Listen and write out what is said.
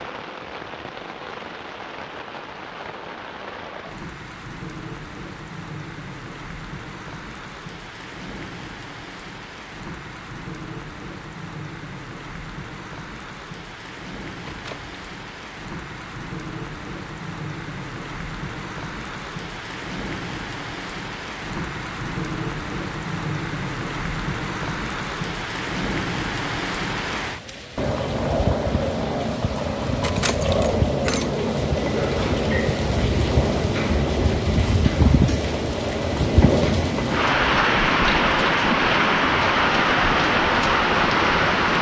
(no speech)